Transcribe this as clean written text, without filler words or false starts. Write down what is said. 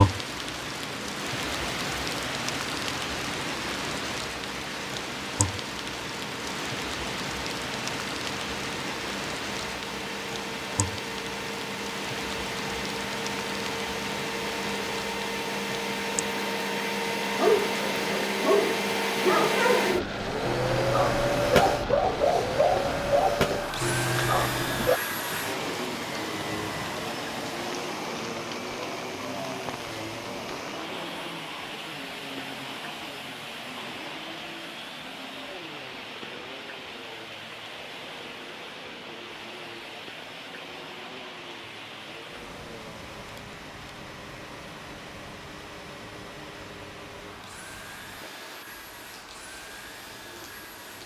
(no speech)